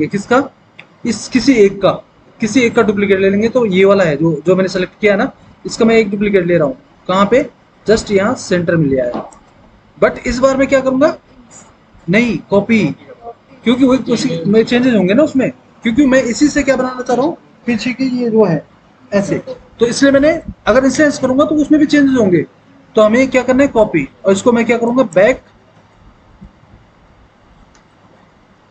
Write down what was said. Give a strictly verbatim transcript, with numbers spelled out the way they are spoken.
ये किसका, इस किसी एक का किसी एक का डुप्लीकेट ले लेंगे। तो ये वाला है जो जो मैंने सेलेक्ट किया है ना, इसका मैं एक डुप्लीकेट ले रहा हूँ। कहाँ पे, जस्ट यहाँ सेंटर में लिया है। बट इस बार मैं क्या करूँगा, नहीं कॉपी, क्योंकि वही उसी में चेंजेस होंगे ना उसमें, क्योंकि मैं इसी से क्या बनाना चाह रहा हूँ, पीछे की ये जो है ऐसे, तो इसलिए मैंने अगर इंस्टेंस करूंगा तो उसमें भी चेंजेस होंगे। तो हमें क्या करना है, कॉपी, और इसको मैं क्या करूंगा, बैक